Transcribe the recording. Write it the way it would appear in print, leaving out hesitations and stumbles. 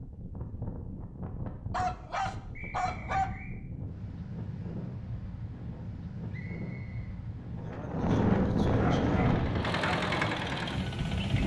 (no speech)